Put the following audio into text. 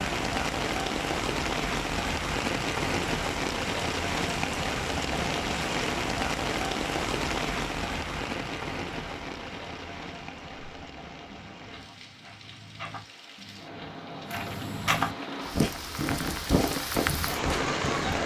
(no speech)